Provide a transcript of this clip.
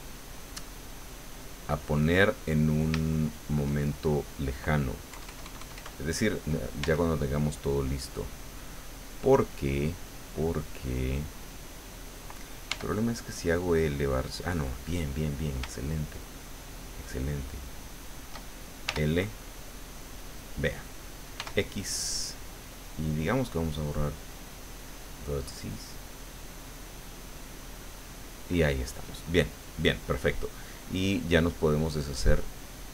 poner en un momento lejano. Es decir, ya cuando tengamos todo listo. Porque el problema es que si hago L no, bien, excelente. L, vea, X, y digamos que vamos a borrar vértices. Y ahí estamos. Bien, perfecto. Y ya nos podemos deshacer